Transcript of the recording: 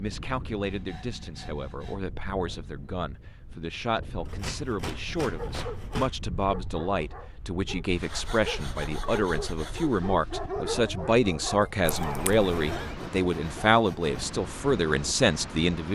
miscalculated their distance, however, or the powers of their gun, for the shot fell considerably short of us, much to Bob's delight, to which he gave expression by the utterance of a few remarks of such biting sarcasm and raillery that they would infallibly have still further incensed the individual.